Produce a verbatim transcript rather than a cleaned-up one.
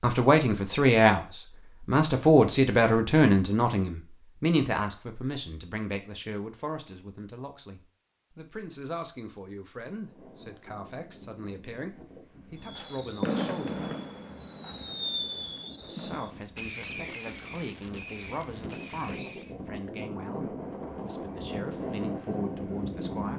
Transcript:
After waiting for three hours, Master Ford set about a return into Nottingham, meaning to ask for permission to bring back the Sherwood Foresters with him to Locksley. "The Prince is asking for you, friend," said Carfax, suddenly appearing. He touched Robin on the shoulder. "Soph has been suspected of colleaguing with these robbers of the forest, friend Gangwell," whispered the sheriff, leaning forward towards the squire.